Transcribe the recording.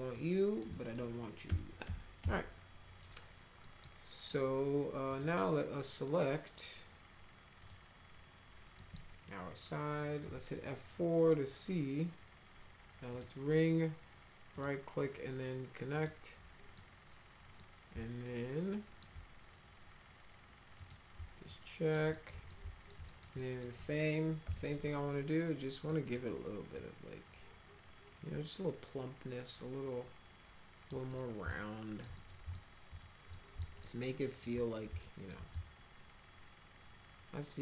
I want you, but I don't want you. All right. So now let us select our side. Let's hit F4 to see. Now let's ring, right click, and then connect. And then just check. And then the same thing I want to do. Just want to give it a little bit of like, you know, just a little plumpness, a little more round. Just make it feel like, you know, I see.